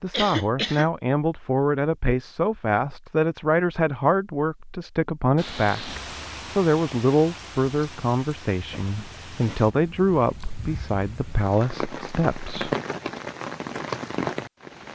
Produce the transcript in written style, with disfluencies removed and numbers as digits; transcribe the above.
The Sawhorse now ambled forward at a pace so fast that its riders had hard work to stick upon its back, so there was little further conversation until they drew up beside the palace steps.